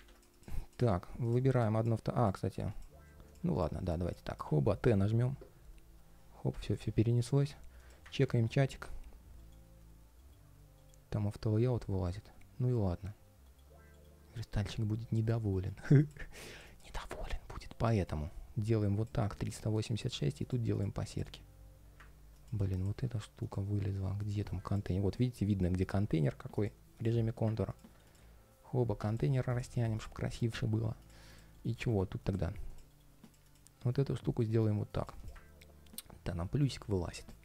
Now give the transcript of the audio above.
Так, выбираем одно... кстати. Ну ладно, да, давайте так. Хоба, Т нажмем. Хоп, все перенеслось. Чекаем чатик. Там автолейаут вылазит. Ну и ладно. Кристальчик будет недоволен. Недоволен будет, поэтому делаем вот так, 386, и тут делаем по сетке. Блин, вот эта штука вылезла. Где там контейнер? Вот видите, видно, где контейнер какой в режиме контура. Хоба, контейнер растянем, чтобы красивше было. И чего тут тогда? Вот эту штуку сделаем вот так. Да, нам плюсик вылазит.